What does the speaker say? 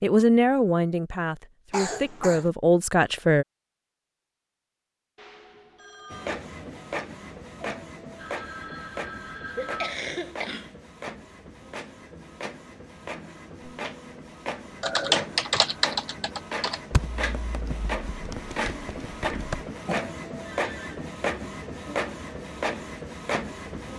It was a narrow, winding path through a thick grove of old Scotch fir.